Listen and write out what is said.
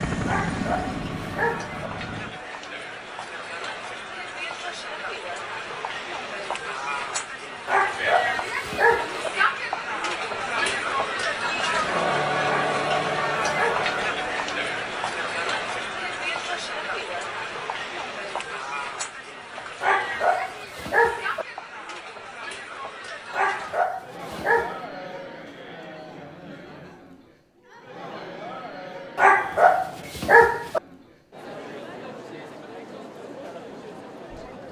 (no speech)